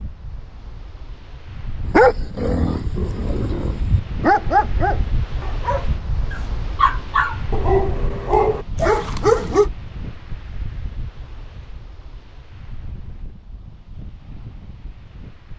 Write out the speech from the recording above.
(no speech)